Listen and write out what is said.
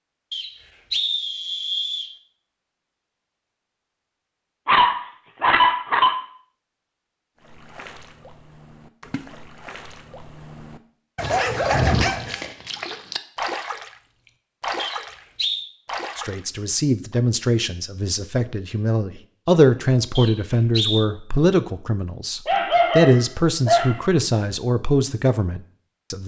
to receive the demonstrations of his affected humility. Other transported offenders were political criminals, that is, persons who criticize or oppose the government of